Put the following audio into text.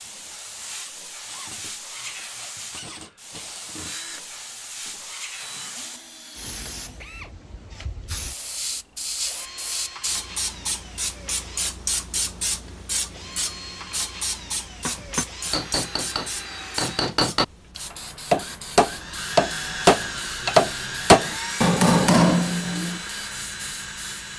(no speech)